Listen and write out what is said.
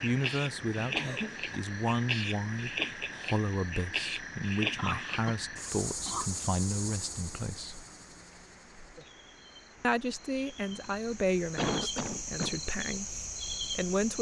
The universe without me is one wide, hollow abyss in which my harassed thoughts can find no resting place. Majesty, and I obey your majesty, answered Pang, and went